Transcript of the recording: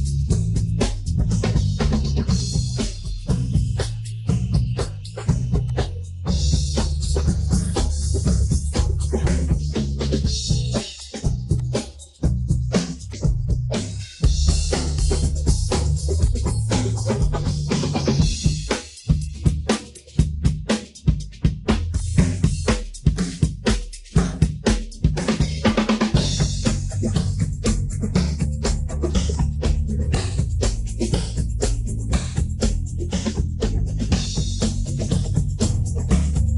(no speech)